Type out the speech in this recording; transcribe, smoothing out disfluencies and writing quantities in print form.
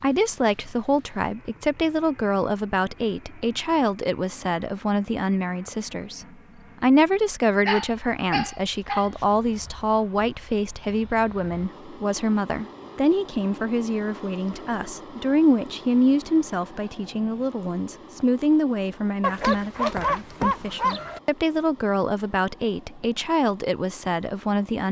I disliked the whole tribe except a little girl of about 8, a child, it was said, of one of the unmarried sisters. I never discovered which of her aunts, as she called all these tall, white-faced, heavy-browed women, was her mother. Then he came for his year of waiting to us, during which he amused himself by teaching the little ones, smoothing the way for my mathematical brother, and fishing. Except a little girl of about 8, a child, it was said, of one of the